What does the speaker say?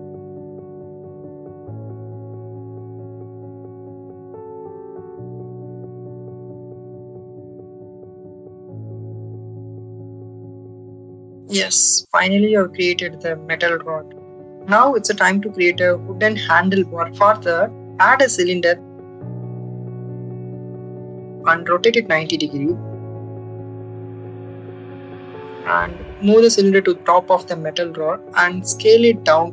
Yes, finally I've created the metal rod. Now it's a time to create a wooden handlebar. For that, add a cylinder and rotate it 90 degrees and move the cylinder to the top of the metal rod and scale it down